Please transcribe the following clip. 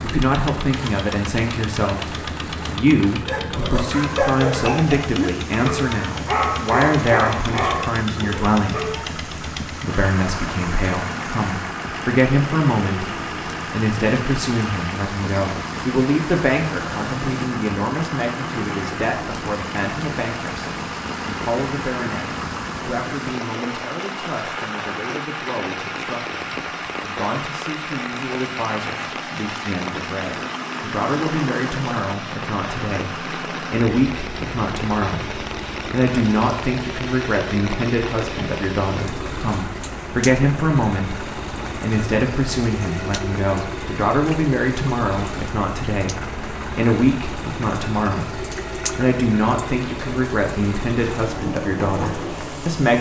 You could not help thinking of it and saying to yourself, you, who pursued crime so vindictively, answer now. Why are there unpunished crimes in your dwelling? The Baroness became pale. Come, forget him for a moment, and instead of pursuing him, let him go. We will leave the banker contemplating the enormous magnitude of his debt before the phantom of bankruptcy, and follow the Baroness, who after being momentarily crushed under the weight of the blow which had struck her, had gone to seek her usual adviser, Lucien Debray. Her daughter will be married tomorrow, if not today. In a week, if not tomorrow. And I do not think you can regret the intended husband of your daughter. Come, forget him for a moment, and instead of pursuing him, let him go. Your daughter will be married tomorrow, if not today. In a week, if not tomorrow. And I do not think you can regret the intended husband of your daughter. This